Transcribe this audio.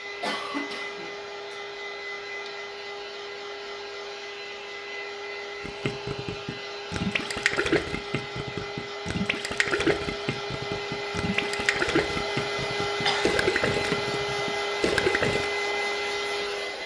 (no speech)